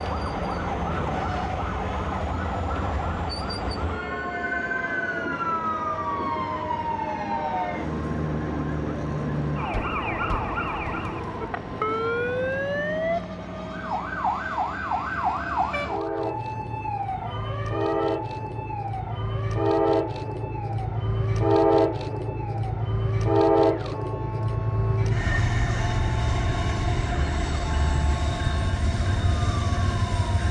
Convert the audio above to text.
(no speech)